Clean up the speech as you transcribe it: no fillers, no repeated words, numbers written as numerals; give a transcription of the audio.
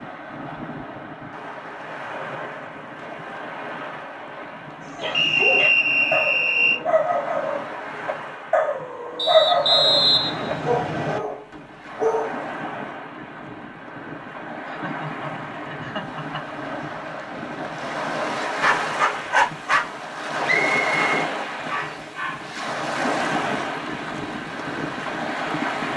(no speech)